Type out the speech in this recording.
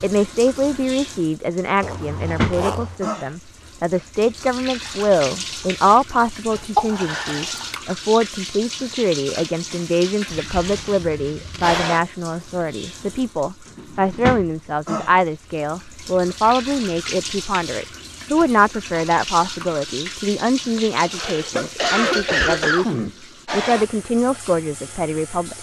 It may safely be received as an axiom in our political system that the state governments will, in all possible contingencies, afford complete security against invasion to the public liberty by the national authority. The people, by throwing themselves into either scale, will infallibly make it preponderate. Who would not prefer that possibility to the unceasing agitations, unfrequent revolutions, which are the continual scourges of petty republics?